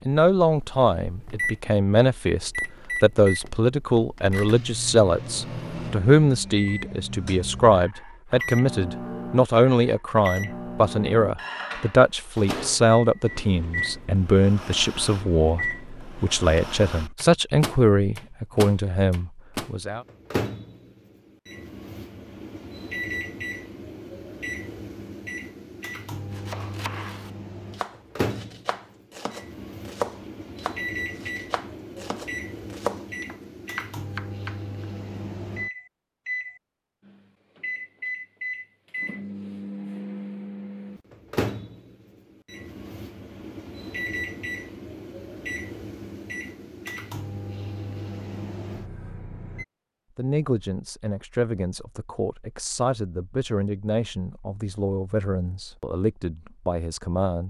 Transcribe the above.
In no long time it became manifest that those political and religious zealots to whom this deed is to be ascribed had committed not only a crime but an error. The Dutch fleet sailed up the Thames and burned the ships of war which lay at Chatham. Such inquiry, according to him, was out. The negligence and extravagance of the court excited the bitter indignation of these loyal veterans, elected by his command.